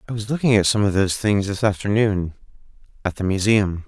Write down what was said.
I was looking at some of those things this afternoon at the museum.